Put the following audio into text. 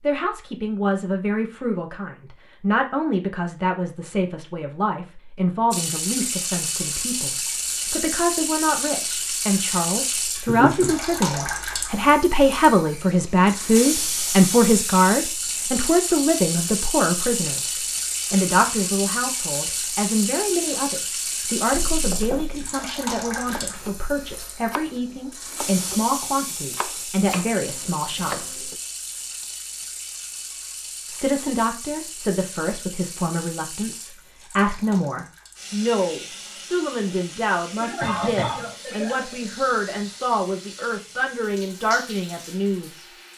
Their housekeeping was of a very frugal kind, not only because that was the safest way of life, involving the least offense to the people, but because they were not rich, and Charles, throughout his imprisonment, had to pay heavily for his bad food, and for his guard, and towards the living of the poorer prisoners. In the doctor's little household, as in very many others, the articles of daily consumption that were wanted were purchased every evening in small quantities and at various small shops. "Citizen Doctor," said the first with his former reluctance, "ask no more." "No, Suleiman bin Daoud must be dead, and what we heard and saw was the earth thundering and darkening at the news."